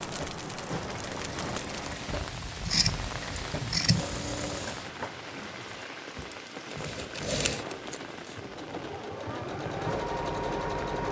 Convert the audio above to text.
(no speech)